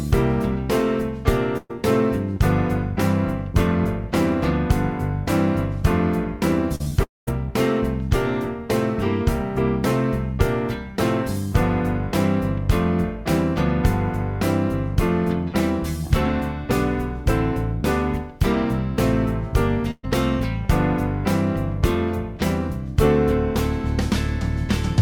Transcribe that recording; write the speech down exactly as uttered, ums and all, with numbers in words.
(no speech)